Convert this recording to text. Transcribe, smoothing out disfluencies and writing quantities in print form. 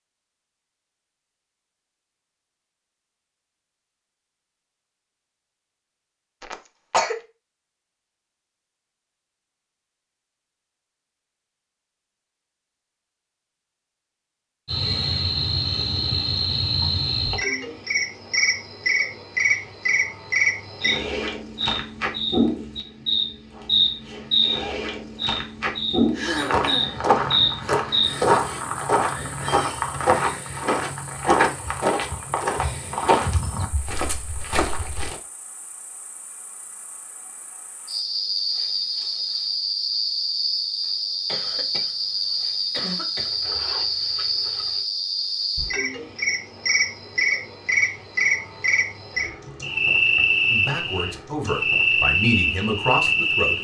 Backwards over by meeting him across the throat